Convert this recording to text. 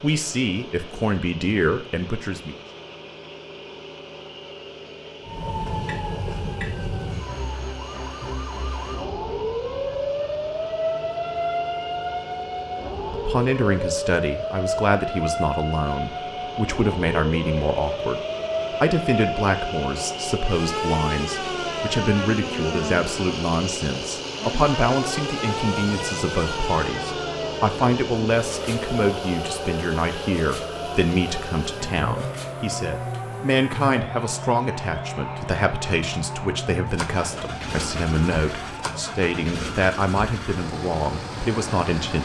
We see if corned beef deer and butcher's meat. Upon entering his study, I was glad that he was not alone, which would have made our meeting more awkward. I defended Blackmore's supposed lines, which have been ridiculed as absolute nonsense. Upon balancing the inconveniences of both parties, I find it will less incommode you to spend your night here than me to come to town, he said. Mankind have a strong attachment to the habitations to which they have been accustomed. I sent him a note, stating that I might have been in the wrong, but it was not intended